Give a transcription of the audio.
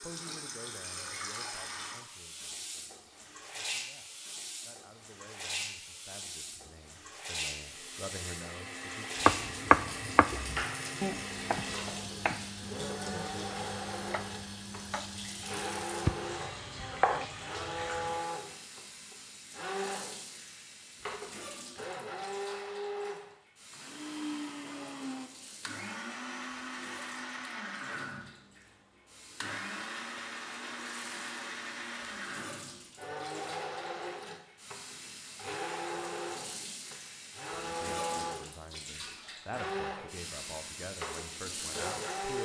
Suppose you were to go down into the old part of the country again. Not out of the way one with the savages name, said Leia, rubbing her nose. That, of course, he gave up altogether when he first went out.